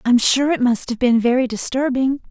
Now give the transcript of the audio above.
I'm sure it must have been very disturbing.